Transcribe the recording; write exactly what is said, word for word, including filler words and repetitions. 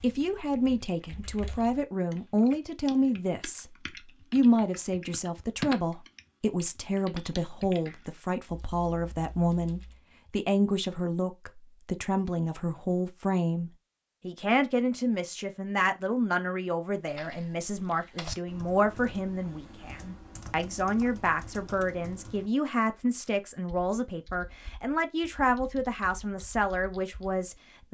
If you had me taken to a private room only to tell me this, you might have saved yourself the trouble. It was terrible to behold the frightful pallor of that woman, the anguish of her look, the trembling of her whole frame. He can't get into mischief in that little nunnery over there, and Missus Marks is doing more for him than we can. Bags on your backs or burdens, give you hats and sticks and rolls of paper, and let you travel to the house from the cellar, which was